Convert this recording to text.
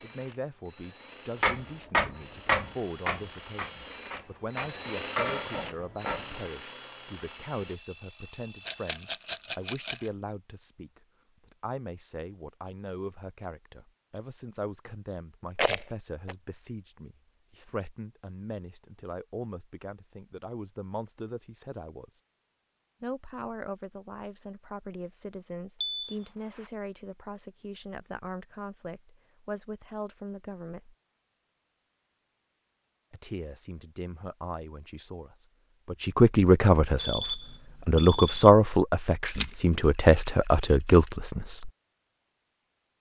It may therefore be judged indecent in me to come forward on this occasion. But when I see a fellow creature about to perish through the cowardice of her pretended friends, I wish to be allowed to speak, that I may say what I know of her character. Ever since I was condemned, my confessor has besieged me. He threatened and menaced until I almost began to think that I was the monster that he said I was. No power over the lives and property of citizens deemed necessary to the prosecution of the armed conflict was withheld from the government. A tear seemed to dim her eye when she saw us, but she quickly recovered herself, and a look of sorrowful affection seemed to attest her utter guiltlessness.